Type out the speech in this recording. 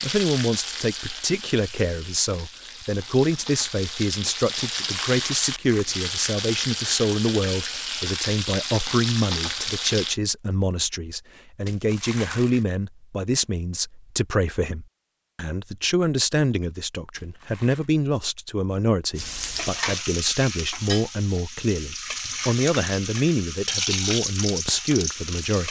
If anyone wants to take particular care of his soul, then according to this faith he is instructed that the greatest security of the salvation of the soul in the world is attained by offering money to the churches and monasteries, and engaging the holy men, by this means, to pray for him. And the true understanding of this doctrine had never been lost to a minority, but had been established more and more clearly. On the other hand, the meaning of it had been more and more obscured for the majority.